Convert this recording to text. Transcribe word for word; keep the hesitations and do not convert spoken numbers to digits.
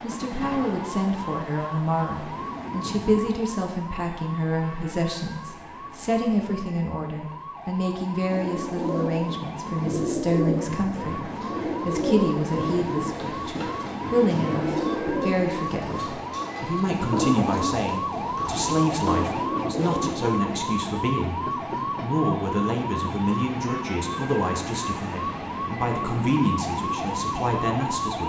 Mister Power would send for her on the morrow, and she busied herself in packing her own possessions, setting everything in order, and making various little arrangements for Missus Sterling's comfort, as Kitty was a heedless creature, willing enough, very forgetful. We might continue by saying that a slave's life was not its own excuse for being, nor were the labours of a million drudges otherwise justified than by the conveniences which they supplied their masters with.